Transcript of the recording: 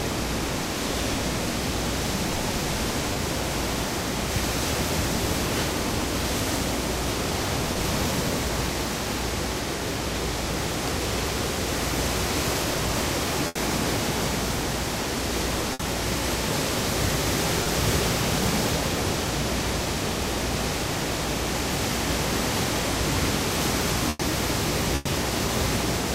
(no speech)